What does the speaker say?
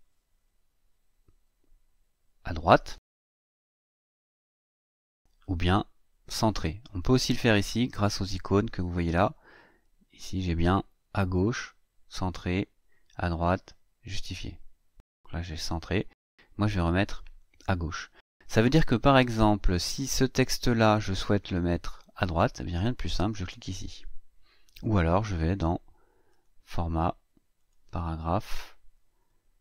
à droite, ou bien centré. On peut aussi le faire ici grâce aux icônes que vous voyez là. Ici j'ai bien à gauche, centré, à droite, justifié. Donc là j'ai centré. Moi je vais remettre à gauche. Ça veut dire que par exemple, si ce texte-là, je souhaite le mettre à droite, eh bien rien de plus simple, je clique ici. Ou alors je vais dans Format, Paragraphe,